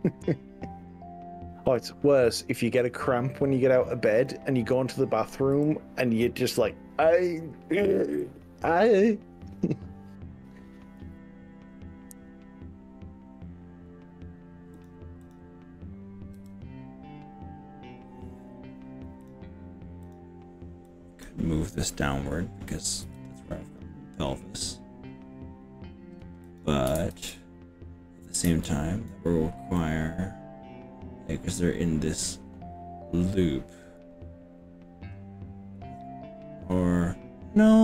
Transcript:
Oh, it's worse if you get a cramp when you get out of bed and you go into the bathroom and you're just like, I. Could move this downward because that's where I've got my pelvis. But at the same time, that will require, because they're in this loop, or no.